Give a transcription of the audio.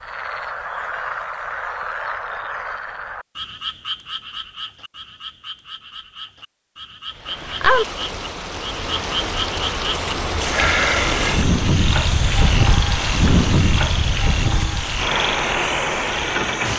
(no speech)